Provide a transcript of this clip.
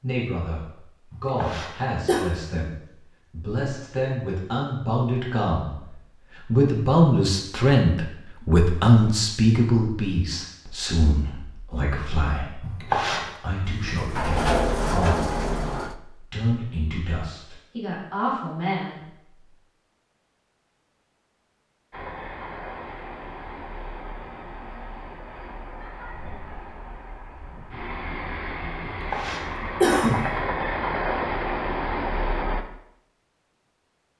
Nay, brother, God has blessed them with unbounded calm, with boundless strength, with unspeakable peace, soon, like a fly, I too shall fall, turned into dust. He got awful mad.